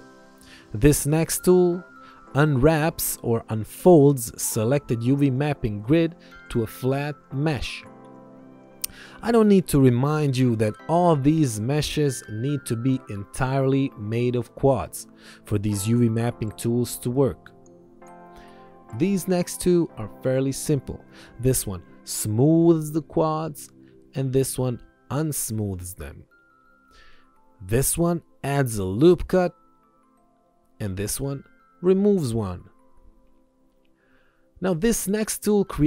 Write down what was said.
This next tool unwraps or unfolds selected UV mapping grid to a flat mesh. I don't need to remind you that all these meshes need to be entirely made of quartz for these UV mapping tools to work. These next two are fairly simple. This one smooths the quads and this one unsmooths them. This one adds a loop cut and this one removes one. Now this next tool creates